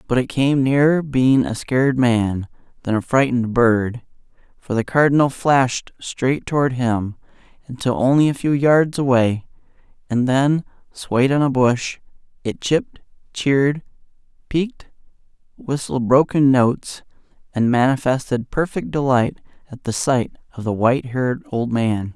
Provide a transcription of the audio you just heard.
but it came nearer being a scared man than a frightened bird, for the cardinal flashed straight toward him until only a few yards away, and then, swayed on a bush, it chipped, cheered, peeked, whistled broken notes, and manifested perfect delight at the sight of the white-haired old man.